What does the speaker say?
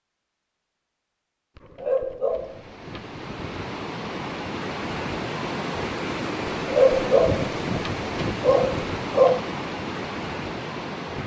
(no speech)